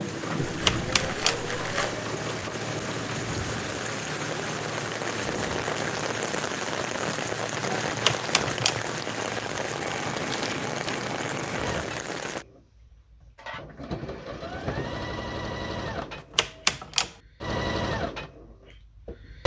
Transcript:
(no speech)